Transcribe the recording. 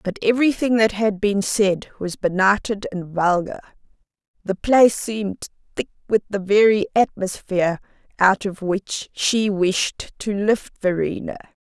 but everything that had been said was benighted and vulgar. The place seemed thick with the very atmosphere out of which she wished to lift Verena.